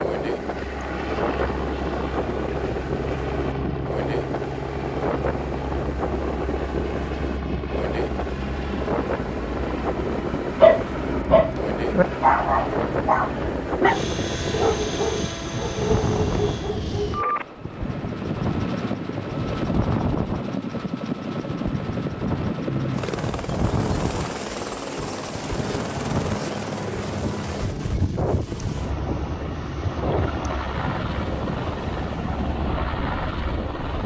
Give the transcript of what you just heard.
Quindi